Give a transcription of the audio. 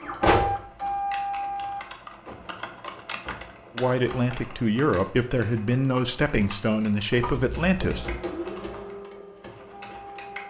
Wide Atlantic to Europe if there had been no stepping stone in the shape of Atlantis.